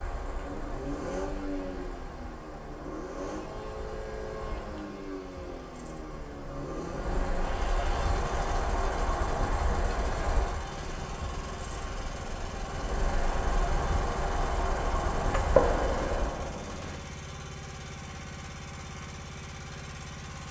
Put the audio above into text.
(no speech)